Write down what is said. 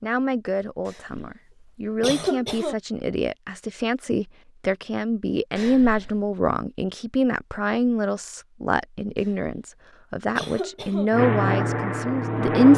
Now, my good old Tumblr, you really can't be such an idiot as to fancy there can be any imaginable wrong in keeping that prying little slut in ignorance of that which in no wise concerns them.